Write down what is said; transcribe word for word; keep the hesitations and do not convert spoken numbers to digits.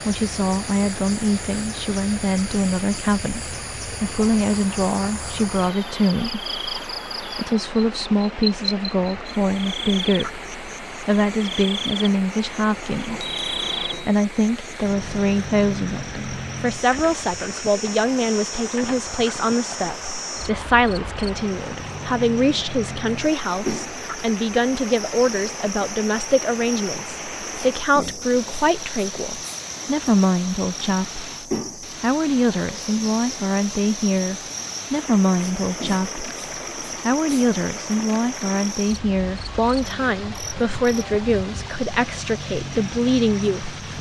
When she saw I had done eating, she went then to another cabinet, and pulling out a drawer, she brought it to me. It was full of small pieces of gold coin of Bilgur, about as big as an English half-guinea, and I think there were three thousand of them. For several seconds, while the young man was taking his place on the step, the silence continued. Having reached his country house and begun to give orders about domestic arrangements, the Count grew quite tranquil. Never mind, old chap. How are the others, and why aren't they here? Never mind, old chap. How are the others, and why aren't they here? Long time before the dragoons could extricate the bleeding youth